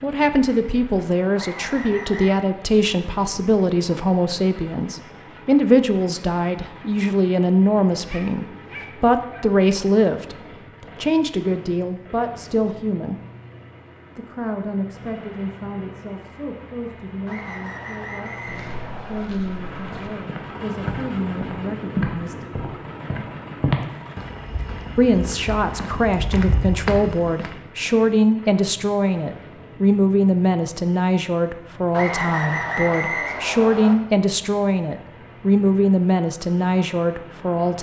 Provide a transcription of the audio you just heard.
What happened to the people there is a tribute to the adaptation possibilities of Homo sapiens. Individuals died, usually in enormous pain, but the race lived. Changed a good deal, but still human. The crowd unexpectedly found itself so close to the emperor's full standing in the front row. It was a Ferdinand recognized. Brienne's shots crashed into the control board, shorting and destroying it, removing the menace to Nyjord for all time. Shorting and destroying it, removing the menace to Nyjord for all time.